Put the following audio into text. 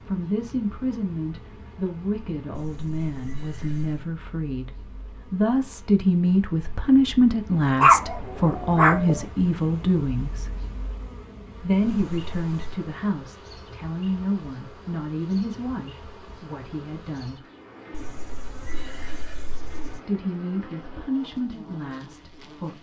From this imprisonment the wicked old man was never freed. Thus did he meet with punishment at last for all his evil doings. Then he returned to the house, telling no one, not even his wife, what he had done. Did he meet with punishment at last for